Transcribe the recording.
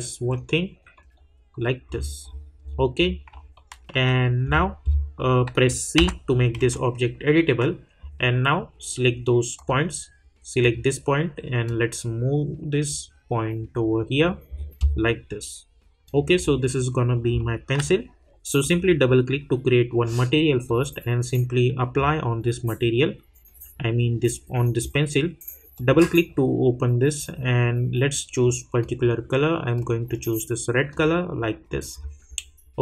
smooth thing like this. Okay, and now press C to make this object editable, and now select those points, select this point, and let's move this point over here like this. Okay, so this is gonna be my pencil. So simply double click to create one material first and simply apply on this material, I mean on this pencil. Double click to open this and let's choose particular color. I'm going to choose this red color like this.